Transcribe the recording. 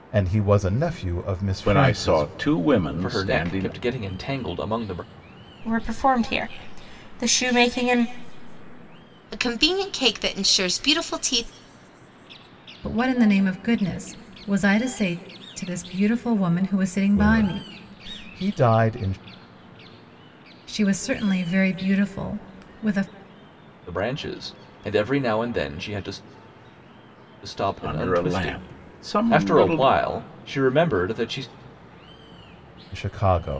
and he was a nephew of Miss Frances. When I saw two women standing... kept getting entangled among the... were performed here. The shoemaking and... a convenient cake that ensures beautiful teeth. But what in the name of goodness was I to say to this beautiful woman who was sitting by me? He died in... She was certainly very beautiful, with a... the branches, and every now and then she had to stop under a lamp. After a while, she remembered that she's... Chicago.